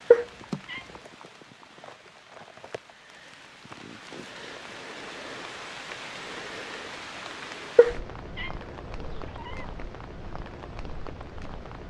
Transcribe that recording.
(no speech)